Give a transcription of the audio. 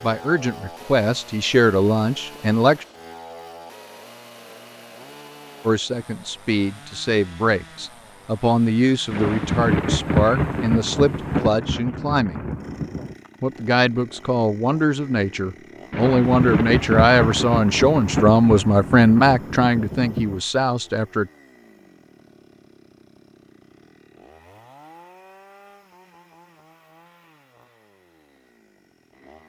By urgent request, he shared a lunch and lectured for a second speed to save brakes upon the use of the retarded spark and the slipped clutch in climbing. What the guidebooks call wonders of nature. Only wonder of nature I ever saw in Schoenstrom was my friend Mac trying to think he was soused after